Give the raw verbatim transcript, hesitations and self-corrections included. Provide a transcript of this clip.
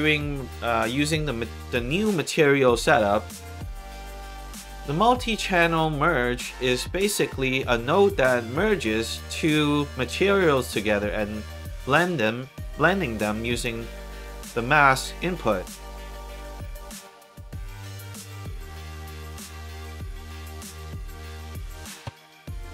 doing uh, using the the new material setup, the multi-channel merge is basically a node that merges two materials together and blend them, blending them using the mask input.